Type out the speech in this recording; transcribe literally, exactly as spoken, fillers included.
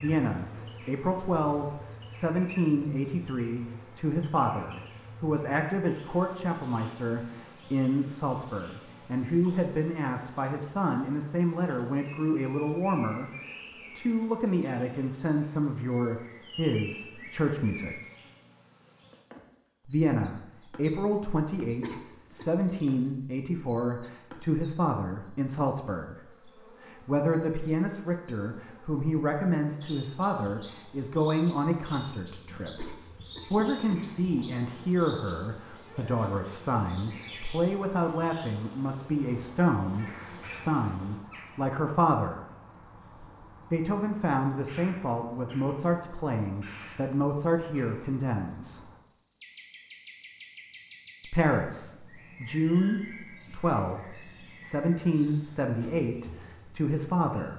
Vienna, April twelfth, seventeen eighty-three, to his father, who was active as court chapelmeister in Salzburg, and who had been asked by his son in the same letter, when it grew a little warmer, to look in the attic and send some of your, his, church music. Vienna, April twenty-eighth, seventeen eighty-four, to his father in Salzburg. Whether the pianist Richter, whom he recommends to his father, is going on a concert trip. Whoever can see and hear her, the daughter of Stein, play without laughing must be a stone, Stein, like her father. Beethoven found the same fault with Mozart's playing that Mozart here condemns. Paris, June twelfth, seventeen seventy-eight, to his father.